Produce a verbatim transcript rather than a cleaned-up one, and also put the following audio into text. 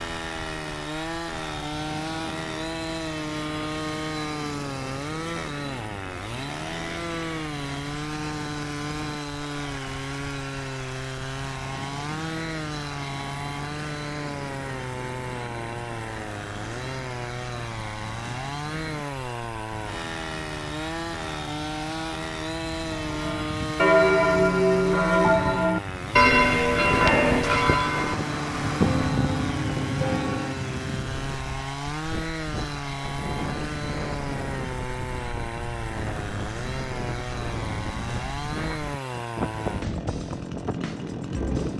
(no speech)